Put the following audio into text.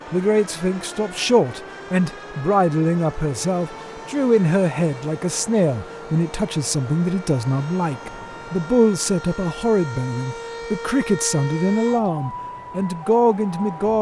The great Sphinx stopped short, and, bridling up herself, drew in her head like a snail when it touches something that it does not like. The bull set up a horrid bellowing, the crickets sounded an alarm, and Gog and Magog